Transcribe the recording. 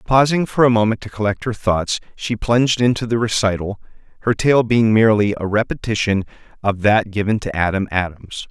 Pausing for a moment to collect her thoughts, she plunged into the recital, her tale being merely a repetition of that given to Adam Adams.